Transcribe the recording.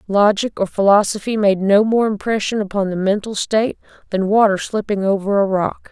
Logic or philosophy made no more impression upon the mental state than water slipping over a rock.